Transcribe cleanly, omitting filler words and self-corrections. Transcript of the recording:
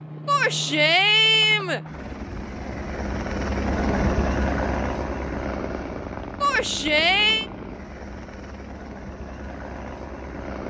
For shame! For shame!